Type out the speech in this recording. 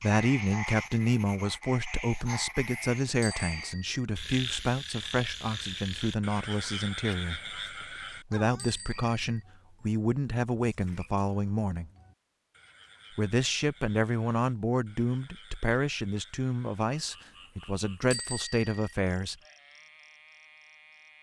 That evening, Captain Nemo was forced to open the spigots of his air tanks and shoot a few spouts of fresh oxygen through the Nautilus's interior. Without this precaution, we wouldn't have awakened the following morning. Were this ship and everyone on board doomed to perish in this tomb of ice? It was a dreadful state of affairs.